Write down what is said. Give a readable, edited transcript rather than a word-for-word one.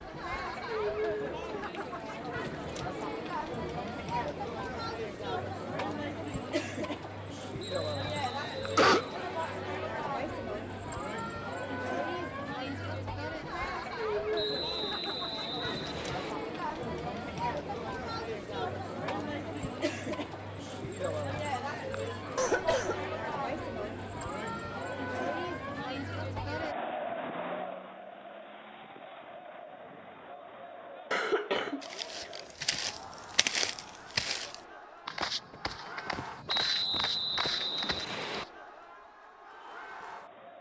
(no speech)